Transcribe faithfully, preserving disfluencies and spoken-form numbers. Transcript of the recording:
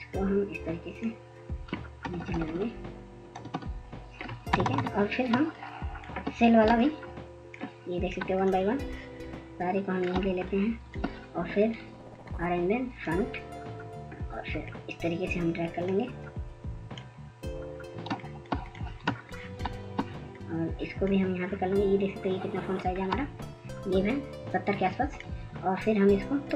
इसको हम इस तरीके से नीचे लाएंगे, ठीक है। और फिर हम सेल वाला भी, ये देख सकते हो वन बाई वन सारे को हम यहीं ले लेते हैं और फिर अरेंजमेंट फ्रंट, और फिर इस तरीके से हम ड्रैग कर लेंगे और इसको भी हम यहाँ पे कर लेंगे। ये देख सकते हो ये कितना फ़ॉन्ट साइज है हमारा, ये है सत्तर के आसपास। और फिर हम इसको